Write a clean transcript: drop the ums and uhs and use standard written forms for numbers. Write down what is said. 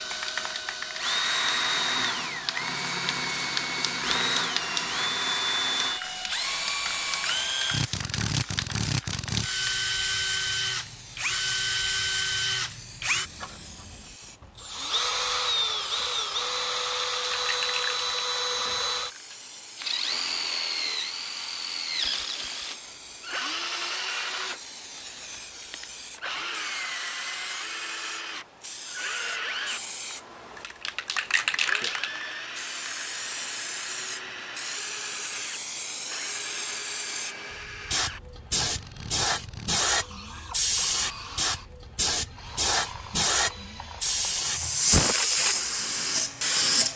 (no speech)